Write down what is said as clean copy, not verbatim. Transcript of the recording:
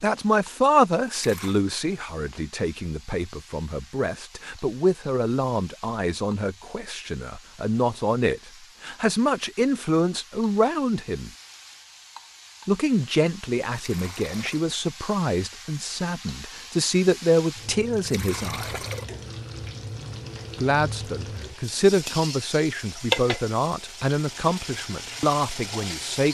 "That my father," said Lucy, hurriedly taking the paper from her breast, but with her alarmed eyes on her questioner and not on it, "has much influence around him." Looking gently at him again, she was surprised and saddened to see that there were tears in his eyes. Gladstone considered conversation to be both an art and an accomplishment, laughing when you say